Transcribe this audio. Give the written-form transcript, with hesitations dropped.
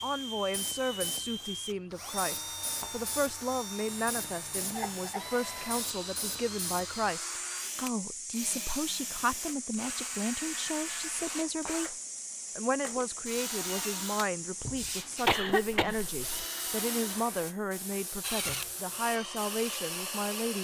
envoy and servant Soothseem of Christ, for the first love made manifest in him was the first counsel that was given by Christ. Oh, do you suppose she caught them at the Magic Lantern show? She said miserably. And when it was created was his mind replete with such a living energy, that in his mother her it made prophetic, the higher salvation with my lady